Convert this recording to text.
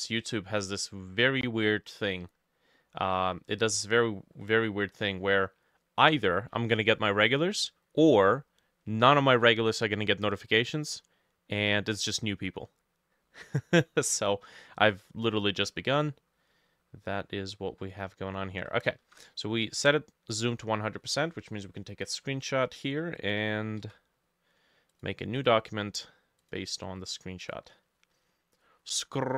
YouTube has this very weird thing. It does this very, very weird thing where either I'm going to get my regulars, or none of my regulars are going to get notifications, and it's just new people. So I've literally just begun. That is what we have going on here. Okay, so we set it zoom to 100%, which means we can take a screenshot here and make a new document based on the screenshot.